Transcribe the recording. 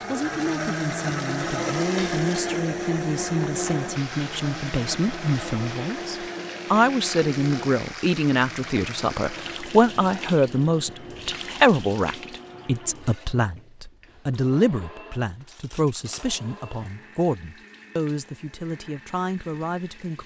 Was it the method in solving the puzzle, the mystery previously had a sense in connection with the basement and the film vaults? I was sitting in the grill, eating an after-theatre supper, when I heard the most terrible racket. It's a plant. A deliberate plant to throw suspicion upon Gordon. Shows the futility of trying to arrive at a conclusion.